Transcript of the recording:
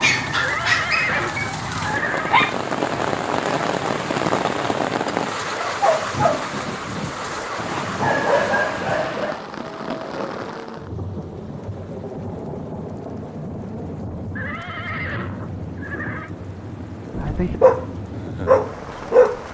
I think